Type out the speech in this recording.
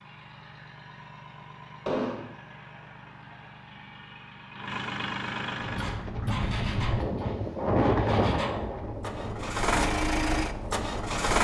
(no speech)